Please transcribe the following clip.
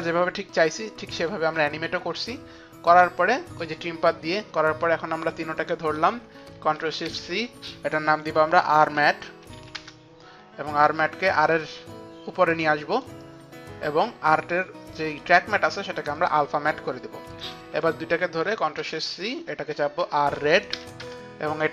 যেভাবে ঠিক চাইছি ঠিক সেভাবে আমরা অ্যানিমেটও করছি। করার পরে ওই যে ট্রিম পাথ দিয়ে করার পরে এখন আমরা তিনটাকে ধরলাম, Ctrl+Shift+C, এটার নাম দিব আমরা R-Mat, এবং R-Mat-কে R এর উপরে নিয়ে আসবো এবং R-এর যে ট্র্যাক ম্যাট আছে সেটাকে আমরা আলফা ম্যাট করে দেব। এবার দুইটাকে ধরে Ctrl+Shift+C, এটাকে চাপবো R-Red এবং